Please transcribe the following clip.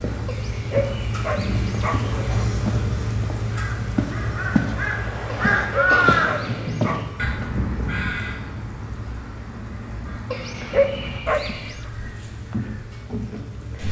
(no speech)